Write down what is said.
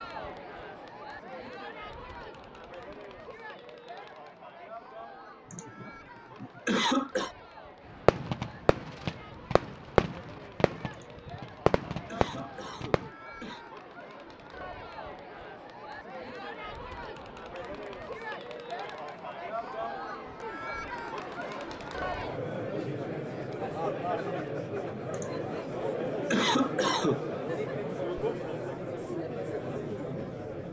(no speech)